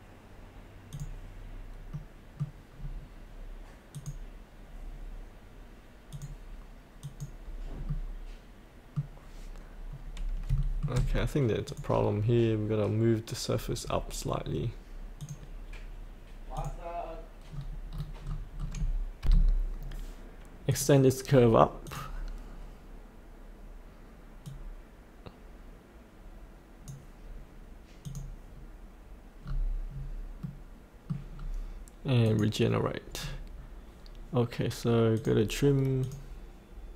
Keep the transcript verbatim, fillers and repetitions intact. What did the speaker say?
Okay, I think there's a problem here. We're gonna move the surface up slightly. Extend this curve up. And regenerate. Okay, so go to trim.